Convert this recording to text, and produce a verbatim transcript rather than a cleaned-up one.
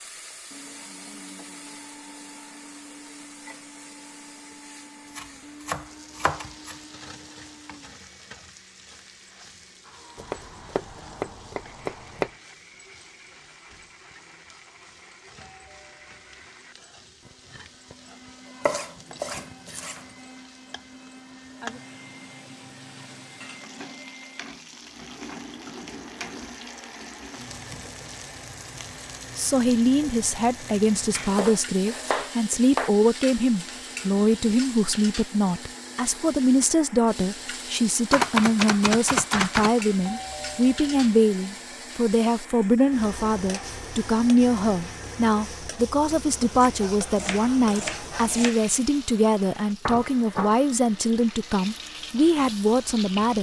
So he leaned his head against his father's grave, and sleep overcame him. Glory to him who sleepeth not. As for the minister's daughter, she sitteth among her nurses and five women, weeping and wailing, for they have forbidden her father to come near her. Now the cause of his departure was that one night, as we were sitting together and talking of wives and children to come, we had words on the matter.